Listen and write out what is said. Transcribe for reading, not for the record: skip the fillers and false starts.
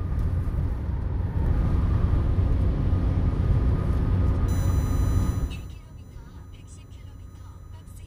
(no speech)